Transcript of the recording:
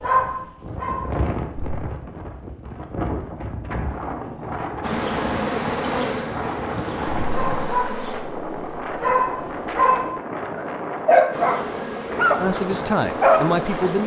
As of his time, and my people